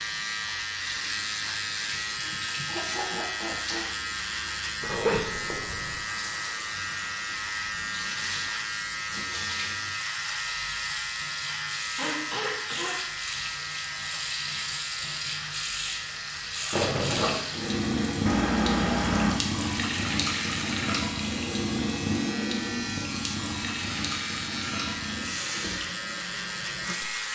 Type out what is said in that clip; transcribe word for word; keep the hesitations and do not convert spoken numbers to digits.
(no speech)